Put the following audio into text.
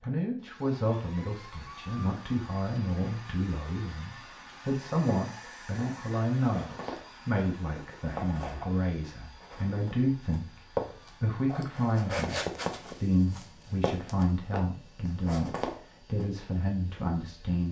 Panurge was of a middle stature, not too high nor too low, and had somewhat an aquiline nose, made like the handle of a razor. And I do think if we could find him, then we should find help in doing it. That is for him to understand